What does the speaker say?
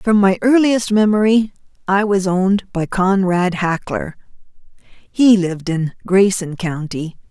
From my earliest memory, I was owned by Conrad Hackler. He lived in Grayson County,